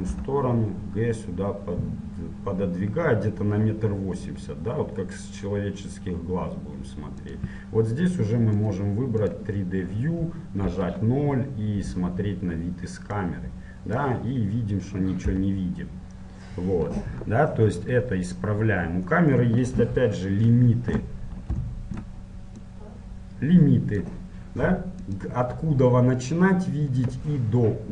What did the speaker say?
в сторону, Г сюда пододвигаю где-то на 1,80 м, да, вот как с человеческих глаз будем смотреть. Вот здесь уже мы можем выбрать 3D View, нажать 0 и смотреть на вид из камеры, да, и видим, что ничего не видим. Вот, да, то есть это исправляем. У камеры есть опять же лимиты, да, откуда начинать видеть и до